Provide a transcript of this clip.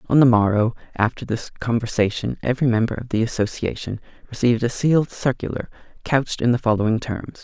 On the morrow, after this conversation, every member of the association received a sealed circular couched in the following terms: